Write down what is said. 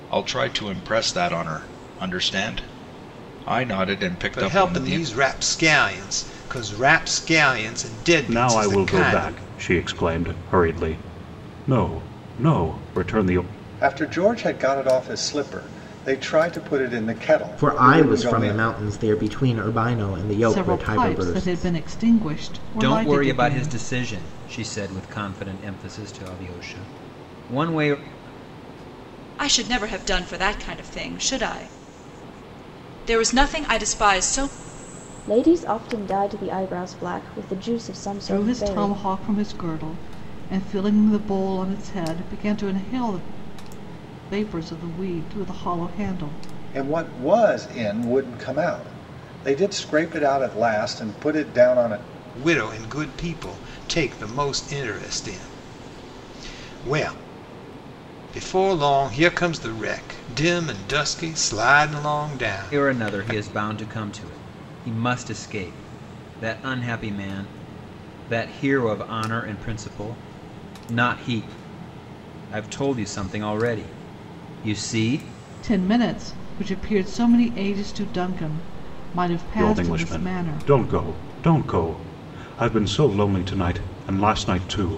I'll try to impress that on her. Understand? I nodded and picked up on the these rapscallions, 'cause rapscallions and deadbeats. Now I will go back, she exclaimed hurriedly. No, no, returned the... After George had got it off his slipper, they tried to put it in the kettle. For I was from the mountains there between Urbino and the Yoke-Red Hyperbursts. Several pipes that had been extinguished were Don't worry about his decision, she said with confident emphasis to Alyosha. One way... I should never have done for that kind of thing, should I? There was nothing I despised so... Ladies often dyed the eyebrows black with the juice of some sort of berry. Drew his tomahawk from his girdle, and filling the bowl on its head, began to inhale the vapors of the weed through the hollow handle. And what was in wouldn't come out. They did scrape it out at last and put it down on a... Widow and good people take the most interest in. Well, before long, here comes the wreck, dim and dusky, sliding along down. Here or another, he is bound to come to it. He must escape. That unhappy man, that hero of honor and principle, not he. I've told you something already. You see? 10 minutes, which appeared so many ages to Duncan, might have passed in this manner. Don't go. Don't go. I've been so lonely tonight, and last night too.